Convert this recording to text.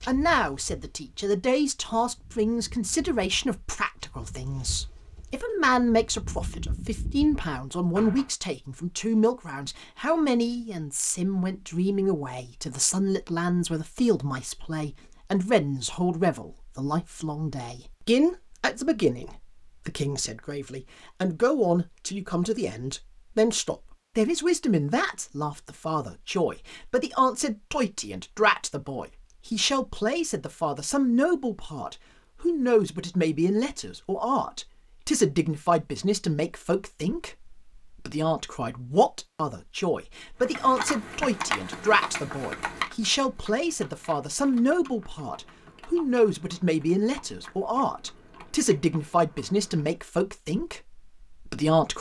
"And now," said the teacher, "the day's task brings consideration of practical things. If a man makes a profit of £15 on 1 week's taking from 2 milk rounds, how many—" And Sim went dreaming away to the sunlit lands where the field mice play, and wrens hold revel the lifelong day. "Begin at the beginning," the king said gravely, "and go on till you come to the end, then stop." "There is wisdom in that," laughed the father, joy. But the aunt said, "Toity, and drat the boy." "He shall play," said the father, "some noble part. Who knows but it may be in letters or art? 'Tis a dignified business to make folk think." But the aunt cried, "What?" Father, joy. But the aunt said, "Toity, and drat the boy." "He shall play," said the father, "some noble part. Who knows but it may be in letters or art? 'Tis a dignified business to make folk think." But the aunt